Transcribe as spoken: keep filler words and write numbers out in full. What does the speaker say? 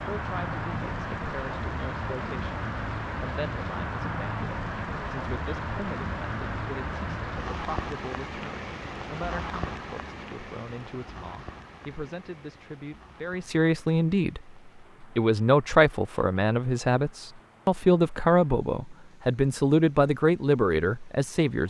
Full tribal movements in comparison to exploitation of vendor time is abandoned, since with this primitive method it had ceased from a profitable return, no matter how many corpses were thrown into its maw. He presented this tribute very seriously indeed. It was no trifle for a man of his habits. The battlefield of Carabobo had been saluted by the great liberator as saviors